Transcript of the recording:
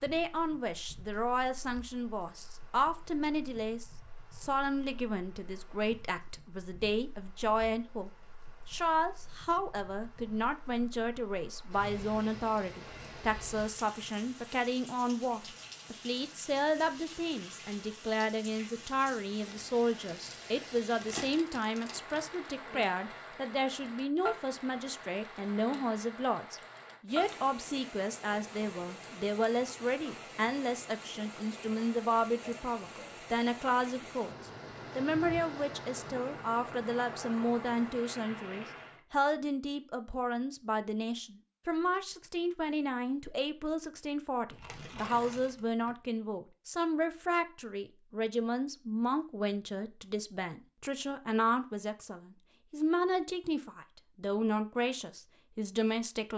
The day on which the royal sanction was, after many delays, solemnly given to this great act was a day of joy and hope. Charles, however, could not venture to raise, by his own authority, taxes sufficient for carrying on war. A fleet sailed up the Thames and declared against the tyranny of the soldiers. It was at the same time expressly declared that there should be no first magistrate and no House of Lords. Yet obsequious as they were less ready and less efficient instruments of arbitrary power than a class of courts, the memory of which is still, after the lapse of more than 2 centuries, held in deep abhorrence by the nation. From March 1629 to April 1640 the Houses were not convoked. Some refractory regiments Monk ventured to disband. Literature and art was excellent, his manner dignified, though not gracious, his domestic